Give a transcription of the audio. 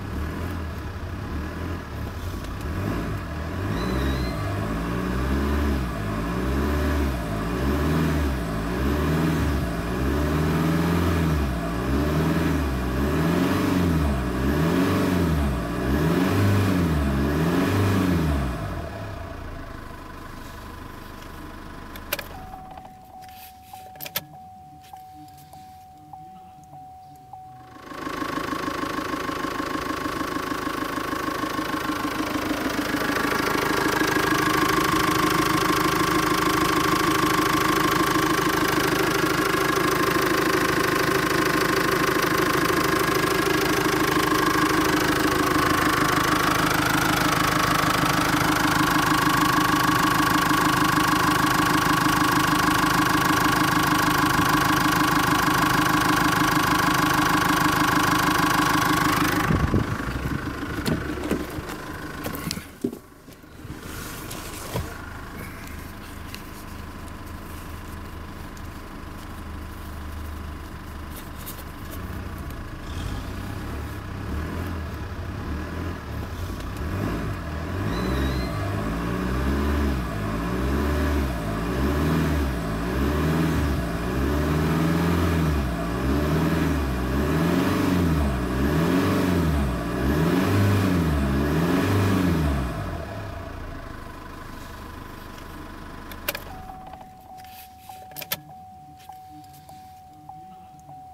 (no speech)